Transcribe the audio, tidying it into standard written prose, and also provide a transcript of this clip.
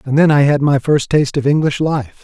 And then I had my first taste of English life.